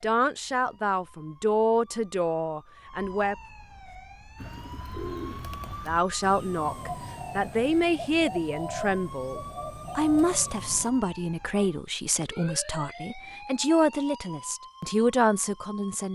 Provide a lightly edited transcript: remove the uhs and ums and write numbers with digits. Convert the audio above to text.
Dance shalt thou from door to door, and where thou shalt knock, that they may hear thee and tremble. I must have somebody in a cradle, she said almost tartly, and you are the littlest. And he would answer condescendingly,